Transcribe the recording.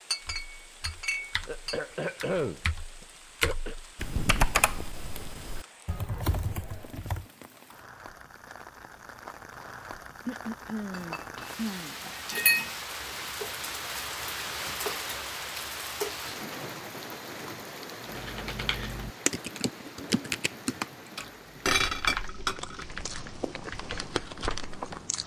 (no speech)